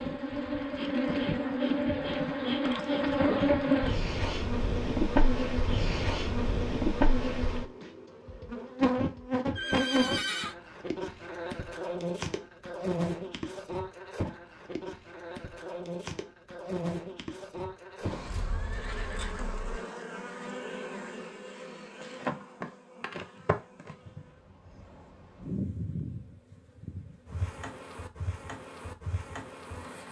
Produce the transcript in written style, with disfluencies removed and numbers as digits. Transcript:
(no speech)